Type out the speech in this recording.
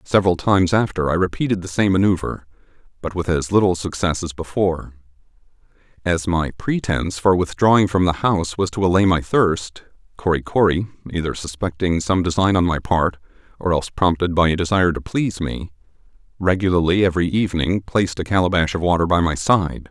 Several times after, I repeated the same maneuver, but with as little success as before. As my pretense for withdrawing from the house was to allay my thirst, Korikori, either suspecting some design on my part, or else prompted by a desire to please me, regularly every evening placed a calabash of water by my side,